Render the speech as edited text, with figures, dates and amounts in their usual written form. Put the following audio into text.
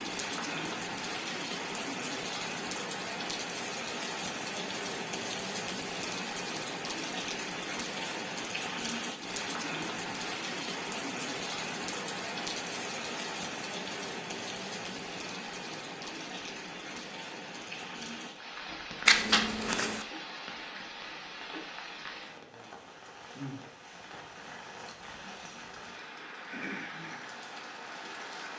(no speech)